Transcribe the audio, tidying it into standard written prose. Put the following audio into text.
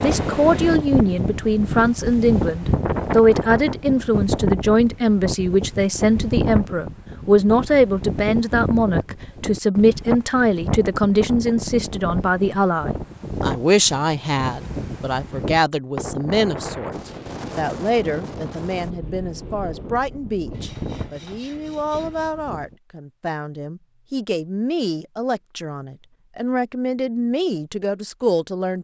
This cordial union between France and England, though it added influence to the joint embassy which they sent to the emperor, was not able to bend that monarch to submit entirely to the conditions insisted on by the ally. I wish I had, but I foregathered with some men of sorts. Found later that the man had been as far as Brighton Beach, but he knew all about art, confound him. He gave me a lecture on it, and recommended me to go to school to learn